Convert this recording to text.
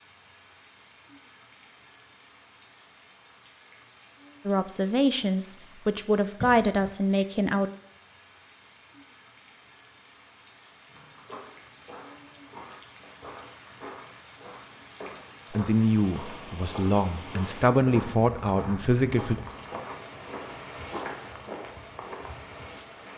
Their observations, which would have guided us in making out and the new was long and stubbornly fought out in physical